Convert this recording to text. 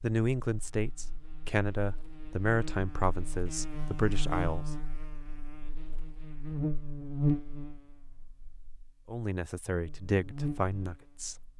the New England states, Canada, the Maritime Provinces, the British Isles. Only necessary to dig to find nuggets.